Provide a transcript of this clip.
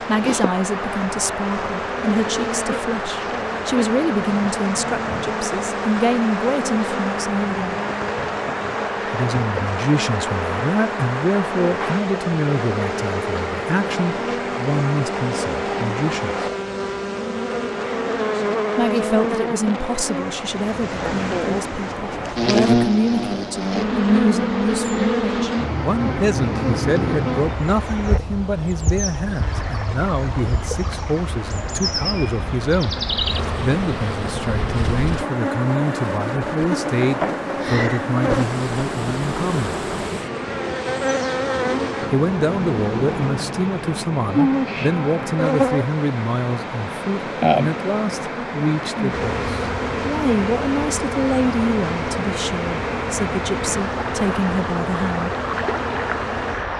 Maggie's eyes had begun to sparkle, and her cheeks to flush. She was really beginning to instruct the gypsies and gaining great influence over them. It is only magicians who know that, and therefore, in order to know the right time for every action, one must consult magicians. Maggie felt that it was impossible she should ever become like those people, or ever communicate to them amusing and useful knowledge. One peasant, he said, had brought nothing with him but his bare hands, and now he had 6 horses and 2 cows of his own. Then the peasants tried to arrange for the commune to buy the whole estate, so that it might be held by all in common. He went down the Volga in a steamer to Samara, then walked another 300 miles on foot, and at last reached the place. "Why, what a nice little lady you are, to be sure," said the gypsy, taking her by the hand.